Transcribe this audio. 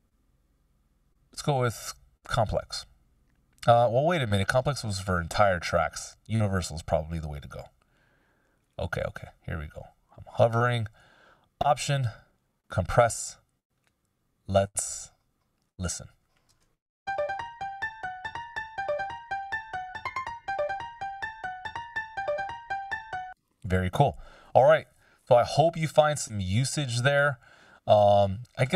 Let's go with Complex. Well, wait a minute. Complex was for entire tracks. Universal is probably the way to go. Okay. Here we go. I'm hovering. Option, compress. Let's listen. Very cool. All right. So I hope you find some usage there. I guess